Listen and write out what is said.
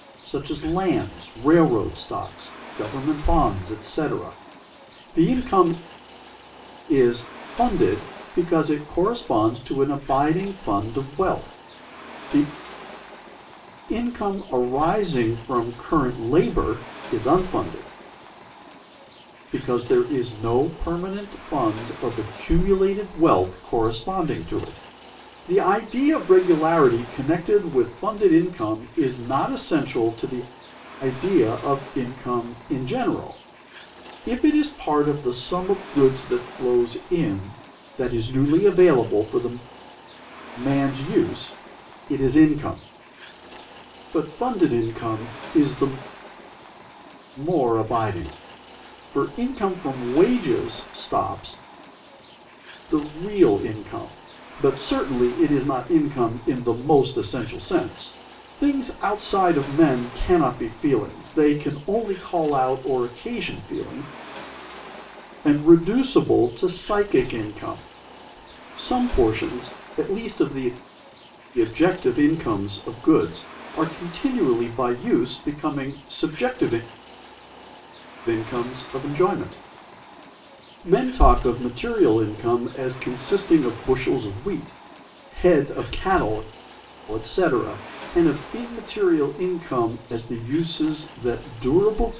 such as lands, railroad stocks, government bonds, etc. The income is funded because it corresponds to an abiding fund of wealth. The income arising from current labor is unfunded because there is no permanent fund of accumulated wealth corresponding to it. The idea of regularity connected with funded income is not essential to the idea of income in general. If it is part of the sum of goods that flows in, that is newly available for the man's use, it is income. But funded income is the more abiding. For income from wages stops the real income, but certainly it is not income in the most essential sense. Things outside of men cannot be feelings. They can only call out or occasion feeling, and reducible to psychic income. Some portions, at least of the objective incomes of goods, are continually by use becoming subjective incomes of enjoyment. Men talk of material income as consisting of bushels of wheat, head of cattle, etc., and of immaterial income as the uses that durable